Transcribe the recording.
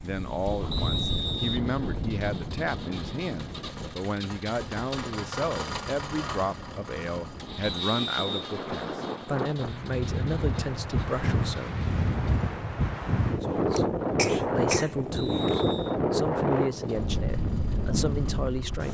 Then all at once he remembered he had the tap in his hand, but when he got down to the cellar every drop of ale had run out of the cask. Van Emmon made another tentative brush or so. Tools. Lay several tools, some familiar to the engineer, and some entirely strange.